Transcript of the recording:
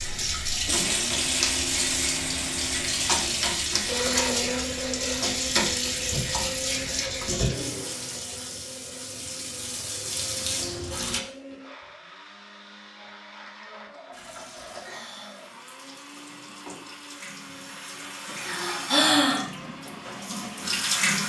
(no speech)